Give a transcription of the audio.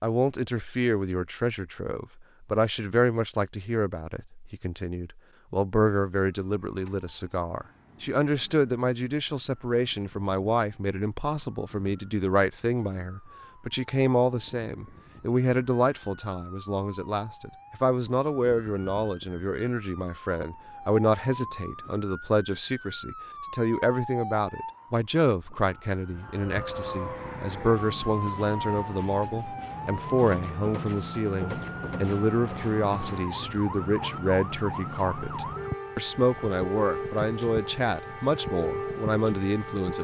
I won't interfere with your treasure trove, but I should very much like to hear about it," he continued, while Burger very deliberately lit a cigar. She understood that my judicial separation from my wife made it impossible for me to do the right thing by her, but she came all the same, and we had a delightful time as long as it lasted. "If I was not aware of your knowledge and of your energy, my friend, I would not hesitate, under the pledge of secrecy, to tell you everything about it." "By Jove!" cried Kennedy, in an ecstasy, as Burger swung his lantern over the marble. Amphorae hung from the ceiling, and a litter of curiosities strewed the rich red Turkey carpet. I smoke when I work, but I enjoy a chat much more when I am under the influence of